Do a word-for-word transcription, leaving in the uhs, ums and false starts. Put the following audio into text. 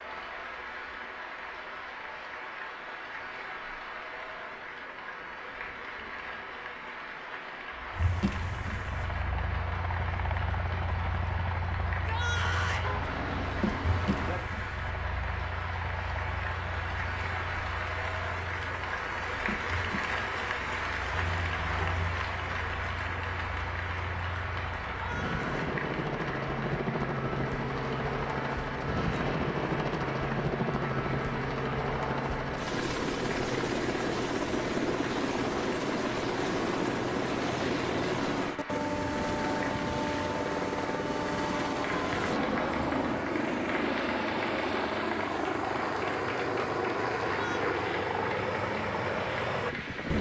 (no speech)